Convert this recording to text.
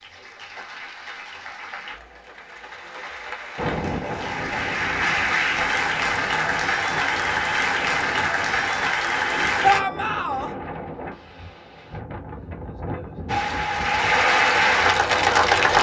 Mama!